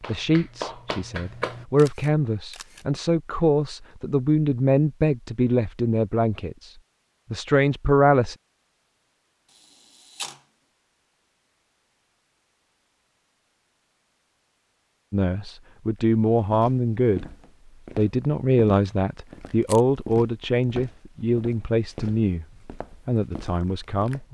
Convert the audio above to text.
"The sheets," she said, "were of canvas, and so coarse that the wounded men begged to be left in their blankets. The strange paralysis nurse would do more harm than good. They did not realize that the old order changeth, yielding place to new, and that the time was come